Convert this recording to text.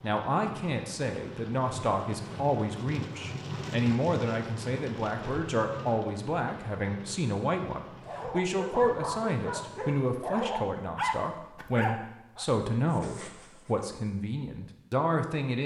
Now, I can't say that nostoc is always greenish, any more than I can say that blackbirds are always black, having seen a white one. We shall quote a scientist who knew a flesh-colored nostoc when, so to know, what's convenient. Bizarre thing it is.